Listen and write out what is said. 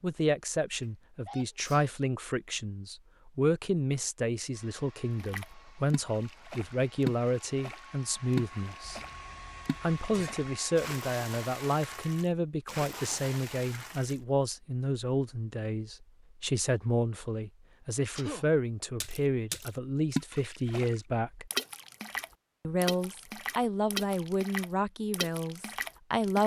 With the exception of these trifling frictions, work in Miss Stacy's little kingdom went on with regularity and smoothness. I'm positively certain, Diana, that life can never be quite the same again as it was in those olden days, she said mournfully, as if referring to a period of at least 50 years back. Rills, I love thy wooden rocky rills. I love